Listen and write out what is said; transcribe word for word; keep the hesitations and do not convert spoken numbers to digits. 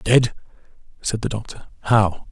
"Dead?" said the doctor. "How?"